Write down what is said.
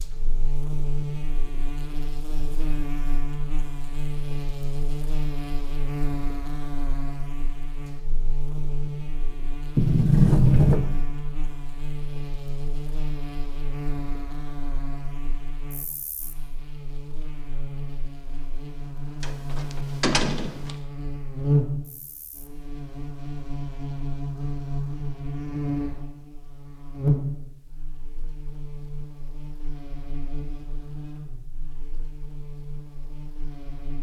(no speech)